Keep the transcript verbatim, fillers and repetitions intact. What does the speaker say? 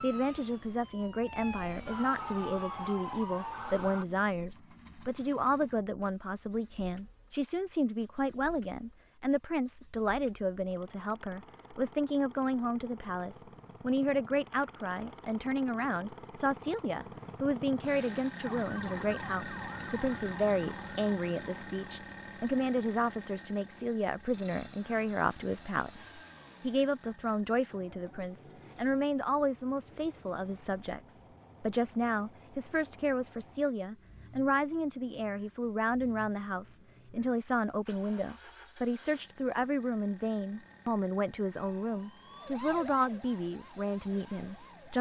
The advantage of possessing a great empire is not to be able to do the evil that one desires, but to do all the good that one possibly can. She soon seemed to be quite well again, and the prince, delighted to have been able to help her, was thinking of going home to the palace, when he heard a great outcry, and turning around, saw Celia, who was being carried against her will into the great house. The prince was very angry at this speech, and commanded his officers to make Celia a prisoner and carry her off to his palace. He gave up the throne joyfully to the prince, and remained always the most faithful of his subjects. But just now his first care was for Celia, and rising into the air he flew round and round the house until he saw an open window. But he searched through every room in vain. Home and went to his own room. His little dog Bibi ran to meet him,